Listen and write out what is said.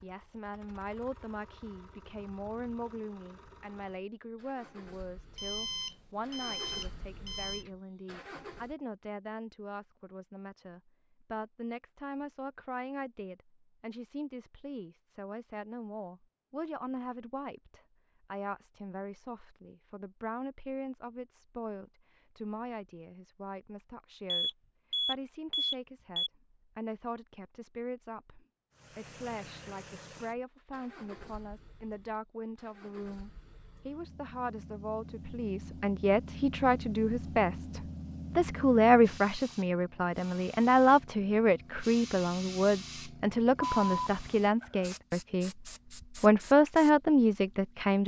Yes, madam, my lord the Marquis became more and more gloomy, and my lady grew worse and worse, till one night she was taken very ill indeed. I did not dare then to ask what was the matter, but the next time I saw her crying I did, and she seemed displeased, so I said no more. "Will your honour have it wiped?" I asked him very softly, for the brown appearance of it spoiled, to my idea, his white mustachio; but he seemed to shake his head, and I thought it kept his spirits up. It flashed like the spray of a fountain upon us in the dark winter of the room. He was the hardest of all to please, and yet he tried to do his best. "This cool air refreshes me," replied Emily, "and I love to hear it creep along the woods, and to look upon this dusky landscape," quoth he. "When first I heard the music that came